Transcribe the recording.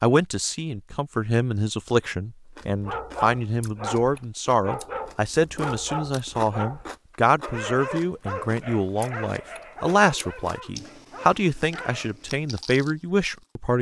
I went to see and comfort him in his affliction, and, finding him absorbed in sorrow, I said to him as soon as I saw him, God preserve you and grant you a long life. Alas, replied he, how do you think I should obtain the favor you wish for?